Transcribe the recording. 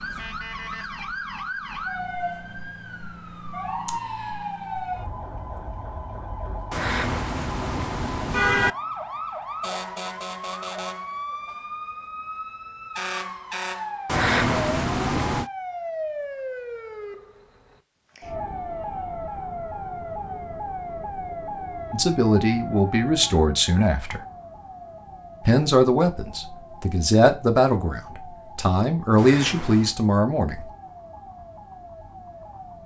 Ability will be restored soon after. Pens are the weapons, the Gazette the battleground. Time, early as you please tomorrow morning.